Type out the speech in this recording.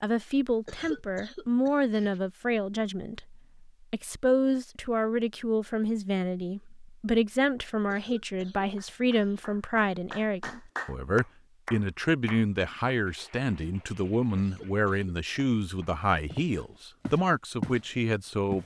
of a feeble temper more than of a frail judgment, exposed to our ridicule from his vanity, but exempt from our hatred by his freedom from pride and arrogance. However, in attributing the higher standing to the woman wearing the shoes with the high heels, the marks of which he had so